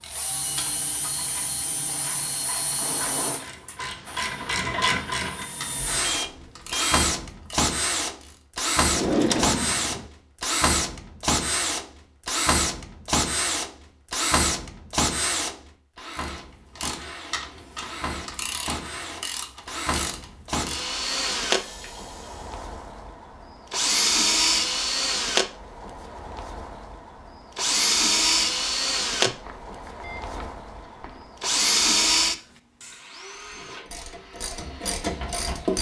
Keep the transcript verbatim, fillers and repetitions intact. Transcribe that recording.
(no speech)